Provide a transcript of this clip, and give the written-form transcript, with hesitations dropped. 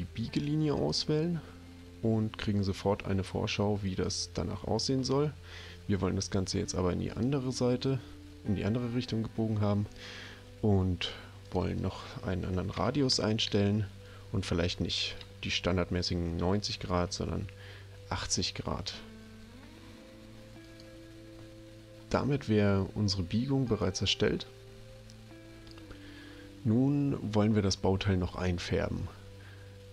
die Biegelinie auswählen und kriegen sofort eine Vorschau, wie das danach aussehen soll. Wir wollen das Ganze jetzt aber in die andere Seite, in die andere Richtung gebogen haben und wollen noch einen anderen Radius einstellen und vielleicht nicht die standardmäßigen 90 Grad, sondern 80 Grad. Damit wäre unsere Biegung bereits erstellt. Nun wollen wir das Bauteil noch einfärben.